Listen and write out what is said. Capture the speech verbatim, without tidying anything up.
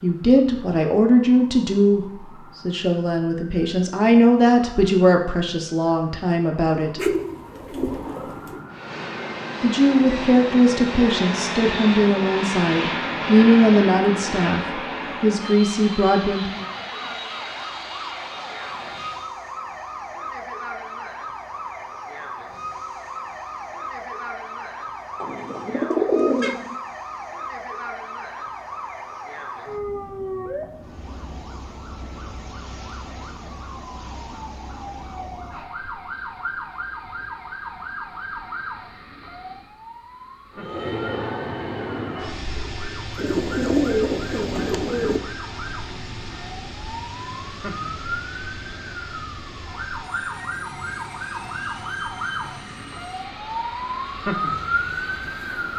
You did what I ordered you to do, said Chauvelin with impatience. I know that, but you were a precious long time about it. The Jew, with characteristic patience, stood humbly on one side, leaning on the knotted staff, his greasy, broad-brimmed Ha ha.